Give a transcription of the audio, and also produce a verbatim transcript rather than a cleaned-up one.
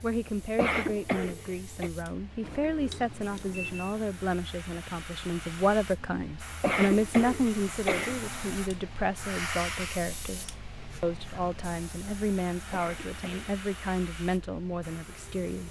where he compares the great men of Greece and Rome, he fairly sets in opposition all their blemishes and accomplishments of whatever kind, and omits nothing considerably which can either depress or exalt their characters. At all times, and every man's power to attain every kind of mental more than of exterior